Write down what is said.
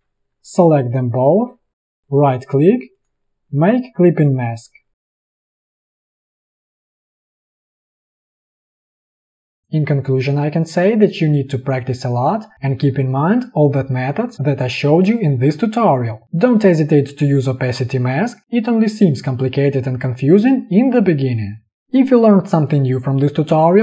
Select them both, right-click, make clipping mask. In conclusion, I can say that you need to practice a lot and keep in mind all the methods that I showed you in this tutorial. Don't hesitate to use opacity mask, it only seems complicated and confusing in the beginning. If you learned something new from this tutorial,